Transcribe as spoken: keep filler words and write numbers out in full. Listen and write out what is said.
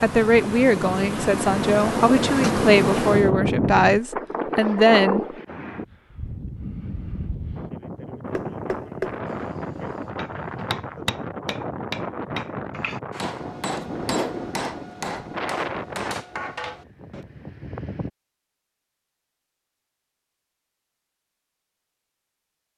At the rate we are going, said Sancho, how would you eat clay before your worship dies? And then...